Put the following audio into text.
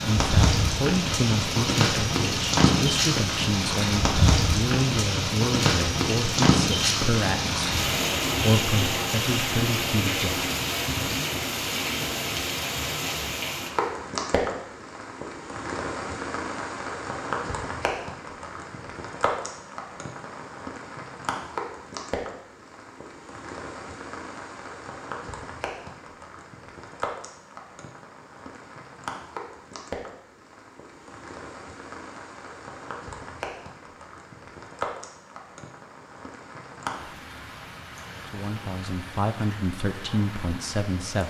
In fact, according to the most recent calculation, this reduction is only about 0.004 feet 6 per atmosphere, or per every 30 feet of depth. To 1,513.77.